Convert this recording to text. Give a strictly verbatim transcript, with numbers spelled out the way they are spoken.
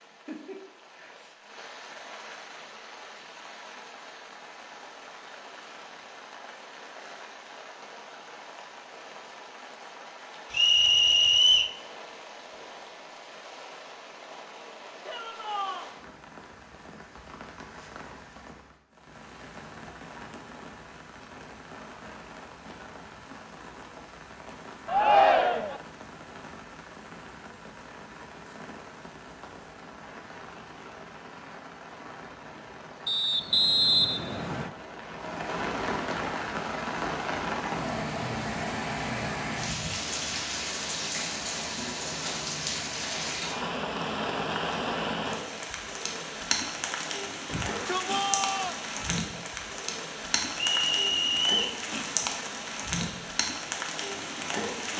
You